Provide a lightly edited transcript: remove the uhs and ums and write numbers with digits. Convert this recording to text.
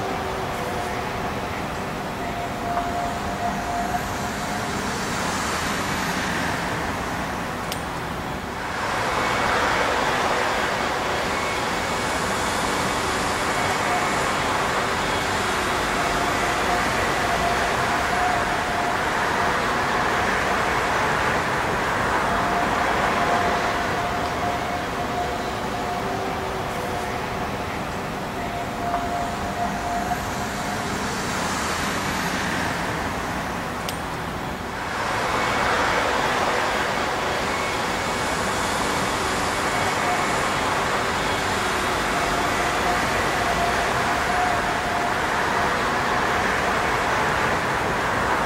(no speech)